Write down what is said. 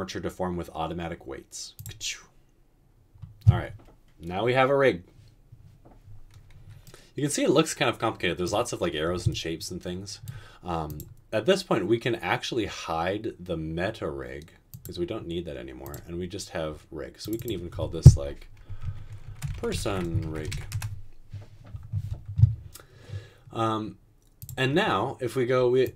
armature deform with automatic weights. All right, now we have a rig. You can see it looks kind of complicated. There's lots of like arrows and shapes and things. At this point, we can actually hide the meta rig because we don't need that anymore, and we just have rig. So we can even call this like person rig. And now if we go,